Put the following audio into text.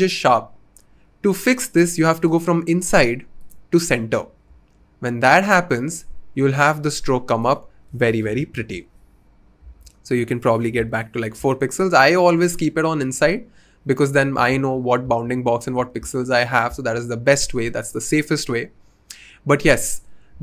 is sharp. To fix this, you have to go from inside to center. When that happens, you will have the stroke come up very, very pretty. So you can probably get back to like 4 pixels. I always keep it on inside because then I know what bounding box and what pixels I have. So that is the best way. That's the safest way. But yes,